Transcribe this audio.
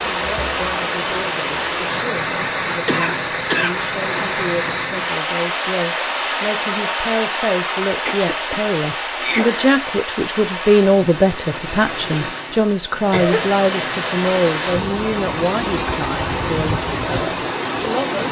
making his pale face look yet paler, and the jacket, which would have been all the better for patching. Johnny's cry was loudest of them all, though he knew not why he cried, poor little fellow.